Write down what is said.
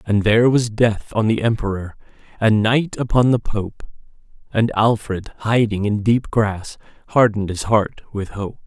And there was death on the emperor, and night upon the pope. And Alfred, hiding in deep grass, hardened his heart with hope.